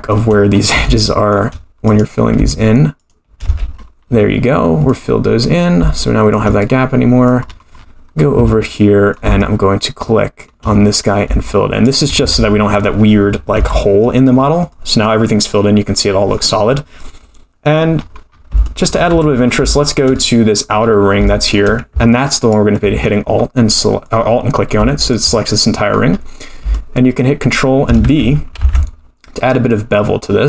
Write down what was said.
of where these edges are when you're filling these in. There you go, we're filled those in. So now we don't have that gap anymore. Go over here and I'm going to click on this guy and fill it in. This is just so that we don't have that weird like hole in the model. So now everything's filled in, you can see it all looks solid. And just to add a little bit of interest, let's go to this outer ring that's here. And that's the one we're going to be hitting Alt and clicking on it. So it selects this entire ring. And you can hit Control and B to add a bit of bevel to this.